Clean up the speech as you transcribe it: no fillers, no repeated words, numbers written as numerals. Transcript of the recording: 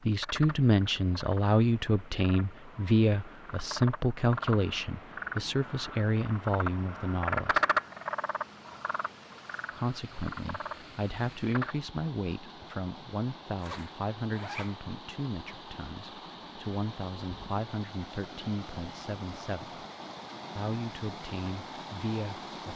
These two dimensions allow you to obtain, via a simple calculation, the surface area and volume of the Nautilus. Consequently, I'd have to increase my weight from 1,507.2 metric tons to 1,513.77, allow you to obtain, via a